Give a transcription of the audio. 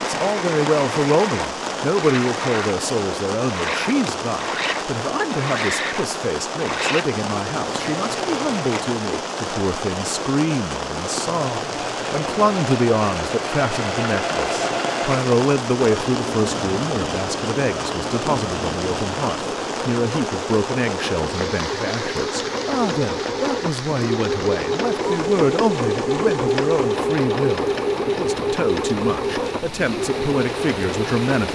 It's all very well for Romeo. Nobody will call their souls their own when she's gone. But if I'm to have this puss-faced minx living in my house, she must be humble to me. The poor thing screamed and sobbed, and clung to the arms that fastened the necklace. Poirot led the way through the first room, where a basket of eggs was deposited on the open hearth, near a heap of broken eggshells and a bank of ashes. Ah, then, that was why you went away, and left me word only that you went of your own free will. It was to tow too much. Attempts at poetic figures which are manifest